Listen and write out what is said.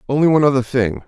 Only one other thing.